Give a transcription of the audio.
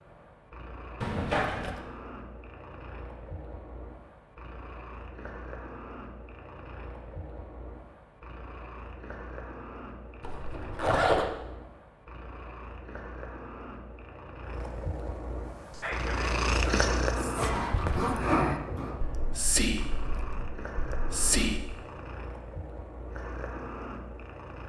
(no speech)